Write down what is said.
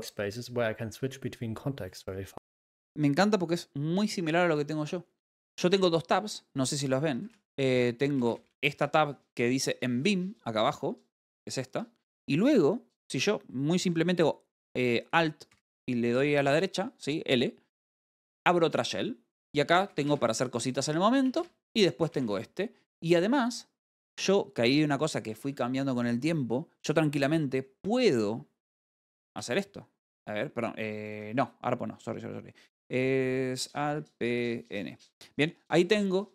workspaces where I can switch between contexts very fast. Me encanta porque es muy similar a lo que tengo yo. Yo tengo dos tabs, no sé si las ven. Tengo esta tab que dice en Vim, acá abajo, es esta. Y luego, si yo muy simplemente hago Alt y le doy a la derecha, ¿sí? L, abro otra shell. Y acá tengo para hacer cositas en el momento. Y después tengo este. Y además, yo caí de una cosa que fui cambiando con el tiempo. Yo tranquilamente puedo hacer esto. A ver, perdón. No, ARPO no. Sorry. Es ALPN. Bien, ahí tengo